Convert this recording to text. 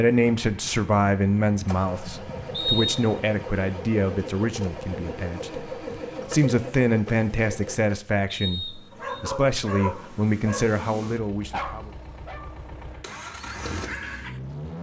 A name should survive in men's mouths, to which no adequate idea of its original can be attached. It seems a thin and fantastic satisfaction, especially when we consider how little we should probably...